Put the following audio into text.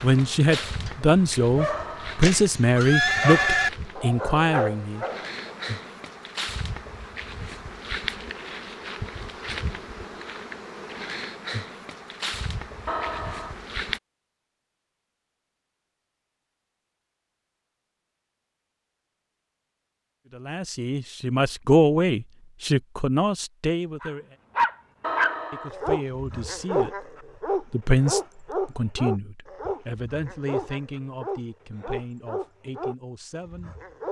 When she had done so, Princess Mary looked inquiringly. To the lassie, she must go away. She could not stay with her. They could fail to see it. The prince continued, evidently thinking of the campaign of 1807